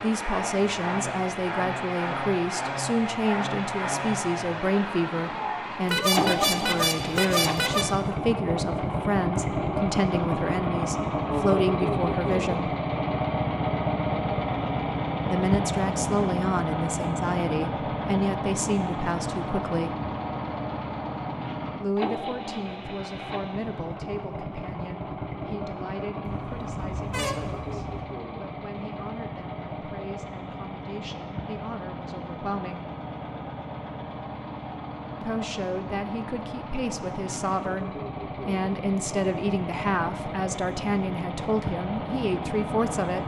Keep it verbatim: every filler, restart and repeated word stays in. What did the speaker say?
These pulsations, as they gradually increased, soon changed into a species of brain fever, and in her temporary delirium she saw the figures of her friends, contending with her enemies, floating before her vision. The minutes dragged slowly on in this anxiety, and yet they seemed to pass too quickly. Louis the fourteenth was a formidable table companion. He delighted in criticizing his cooks, but when he honored them by praise and commendation, the honor was overwhelming. Poe showed that he could keep pace with his sovereign, and instead of eating the half, as D'Artagnan had told him, he ate three-fourths of it.